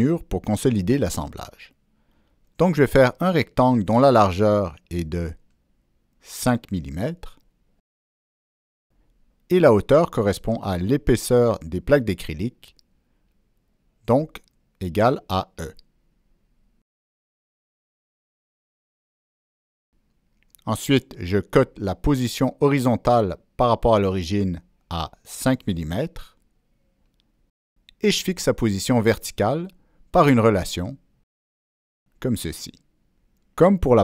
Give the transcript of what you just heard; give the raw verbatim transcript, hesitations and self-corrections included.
pour consolider l'assemblage. Donc, je vais faire un rectangle dont la largeur est de cinq millimètres et la hauteur correspond à l'épaisseur des plaques d'acrylique, donc égale à E. Ensuite, je cote la position horizontale par rapport à l'origine à cinq millimètres et je fixe sa position verticale par une relation comme ceci. Comme pour la